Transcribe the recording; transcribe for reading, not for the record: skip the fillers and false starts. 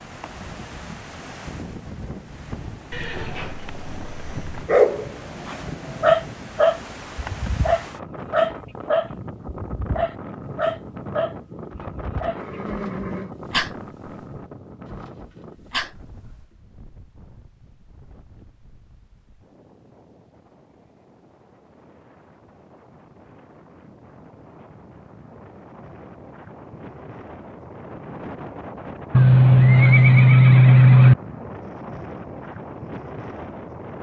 (no speech)